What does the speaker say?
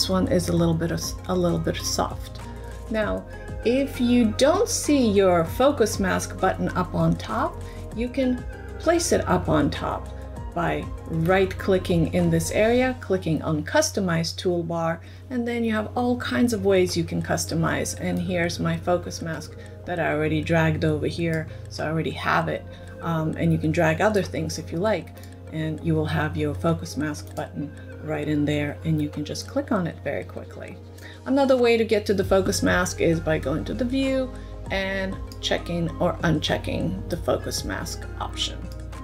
This one is a little bit soft. Now, if you don't see your focus mask button up on top, you can place it up on top by right-clicking in this area, clicking on Customize Toolbar, and then you have all kinds of ways you can customize. And here's my focus mask that I already dragged over here, so I already have it. And you can drag other things if you like, and you will have your focus mask button right in there, and you can just click on it very quickly. Another way to get to the focus mask is by going to the view and checking or unchecking the focus mask option.